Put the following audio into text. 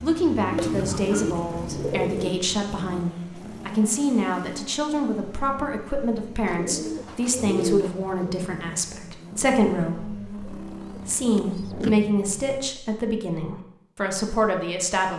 Looking back to those days of old, ere the gate shut behind me, I can see now that to children with the proper equipment of parents, these things would have worn a different aspect. Second row. Scene, making a stitch at the beginning. For a support of the established